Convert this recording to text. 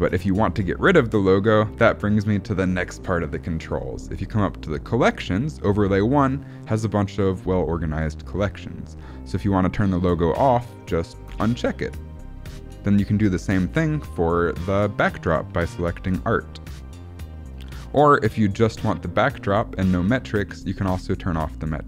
But if you want to get rid of the logo, that brings me to the next part of the controls. If you come up to the collections, overlay 1 has a bunch of well-organized collections. So if you want to turn the logo off, just uncheck it. Then you can do the same thing for the backdrop by selecting art. Or if you just want the backdrop and no metrics, you can also turn off the metrics.